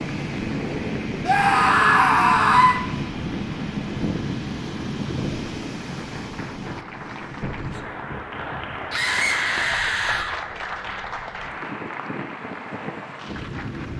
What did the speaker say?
(no speech)